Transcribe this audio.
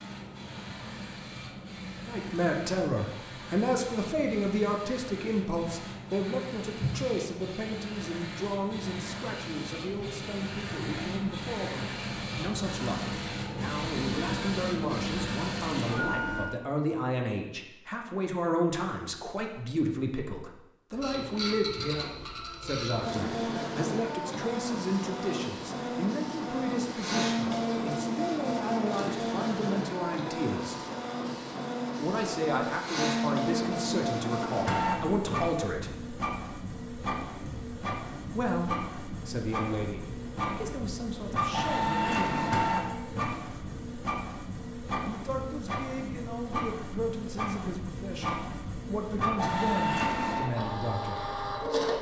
Nightmare terror, and as for the fading of the artistic impulse, they've left not a trace of the paintings and drawings and scratchings of the old stone people who came before them. No such luck. Now, in the Glastonbury marshes, one found the life of the early Iron Age, halfway to our own times, quite beautifully pickled. The life we lived here, said the doctor, has left its traces in traditions, in mental predispositions, in still unanalyzed fundamental ideas. When I say I afterwards find disconcerting to recall, I want to alter it. Well, said the young lady, I guess there was some sort of shelter anyway. And the doctor's gig and all the appurtenances of his profession. What becomes of them? Demanded the doctor.